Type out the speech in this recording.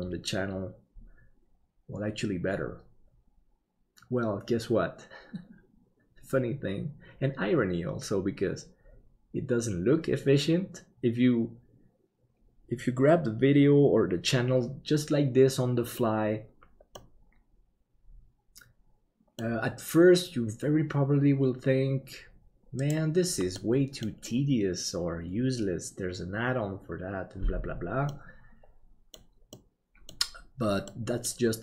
on the channel, well, actually better. Well, guess what? Funny thing, and irony also, because it doesn't look efficient. If you grab the video or the channel just like this on the fly, at first you very probably will think, man, this is way too tedious or useless. There's an add-on for that and blah blah blah. But that's just